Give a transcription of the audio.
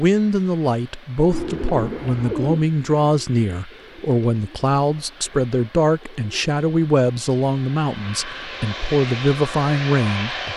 wind and the light both depart when the gloaming draws near, or when the clouds spread their dark and shadowy webs along the mountains and pour the vivifying rain